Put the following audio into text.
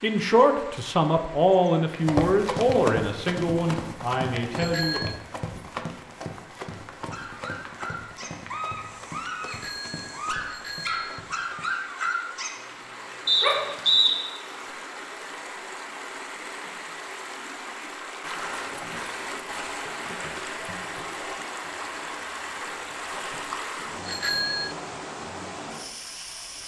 In short, to sum up all in a few words, or in a single one, I may tell you...